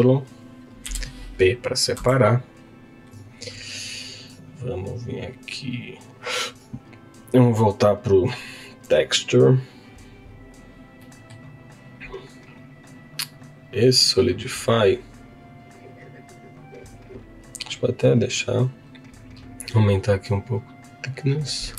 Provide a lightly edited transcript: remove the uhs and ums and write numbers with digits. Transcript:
P para separar. Vamos vir aqui. Vamos voltar para o Texture. Esse Solidify. A gente pode até deixar. Aumentar aqui um pouco o thickness.